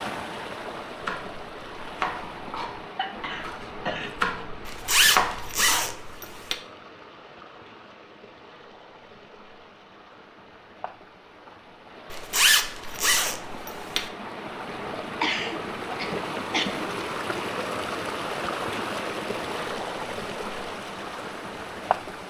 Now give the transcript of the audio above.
(no speech)